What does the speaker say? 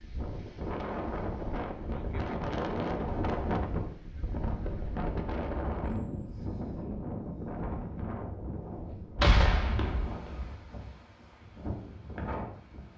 (no speech)